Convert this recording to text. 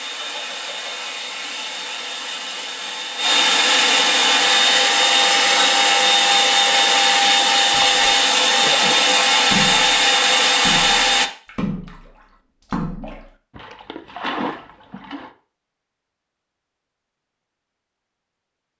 (no speech)